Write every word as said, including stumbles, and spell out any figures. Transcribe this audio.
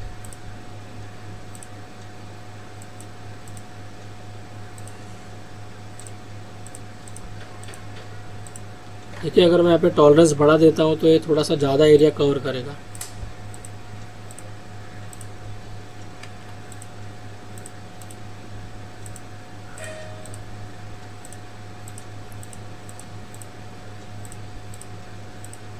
देखिए अगर मैं यहाँ पे टॉलरेंस बढ़ा देता हूँ तो ये थोड़ा सा ज़्यादा एरिया कवर करेगा।